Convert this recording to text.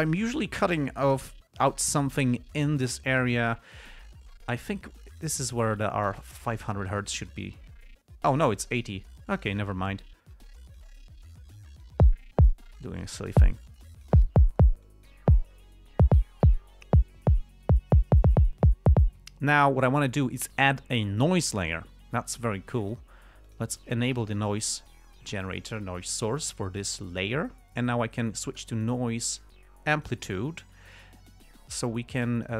I'm usually cutting out something in this area. I think this is where our 500 hertz should be. Oh no, it's 80. Okay, never mind. Doing a silly thing. Now what I want to do is add a noise layer. That's very cool. Let's enable the noise generator, noise source for this layer. And now I can switch to noise amplitude. So we can